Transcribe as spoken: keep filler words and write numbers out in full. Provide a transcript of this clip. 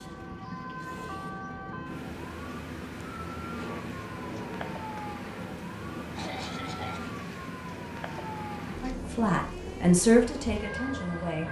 Flat and serve to take attention away